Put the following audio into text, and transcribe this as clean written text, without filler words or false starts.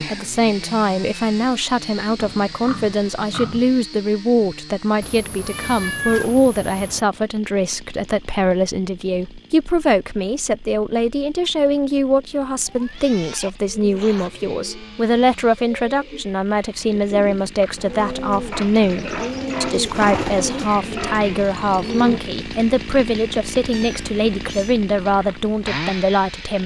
At the same time, if I now shut him out of my confidence, I should lose the reward that might yet be to come for all that I had suffered and risked at that perilous interview. "You provoke me," said the old lady, "into showing you what your husband thinks of this new whim of yours. With a letter of introduction, I might have seen Miserrimus Dexter that afternoon, described as half tiger, half monkey, and the privilege of sitting next to Lady Clorinda rather daunted than delighted him.